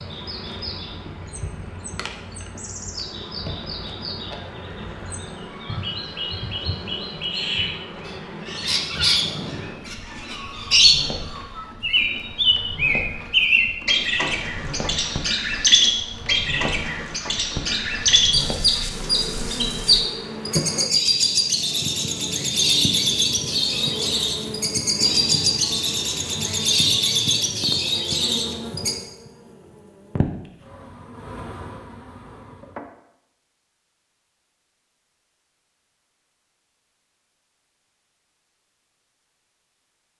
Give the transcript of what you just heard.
(no speech)